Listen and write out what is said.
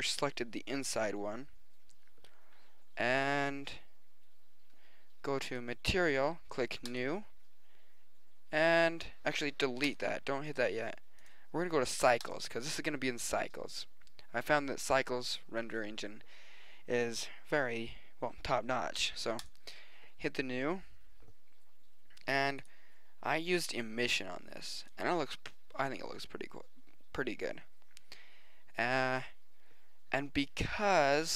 selected the inside one, and go to material, click new, and actually delete that. Don't hit that yet. We're gonna go to cycles because this is gonna be in cycles. I found that Cycles render engine is very top notch. So hit the new, and I used emission on this, and I think it looks pretty cool, pretty good. And because